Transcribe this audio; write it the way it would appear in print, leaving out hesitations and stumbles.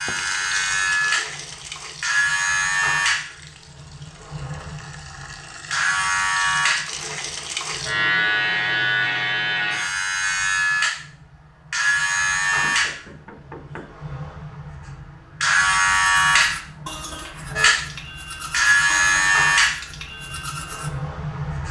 (no speech)